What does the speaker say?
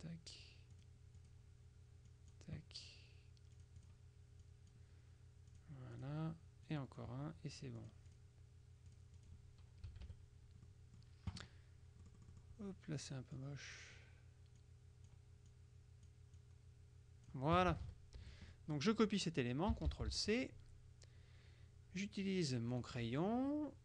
Tac. Tac. Voilà. Et encore un. Et c'est bon. Hop, là c'est un peu moche. Voilà. Donc je copie cet élément, CTRL-C. J'utilise mon crayon.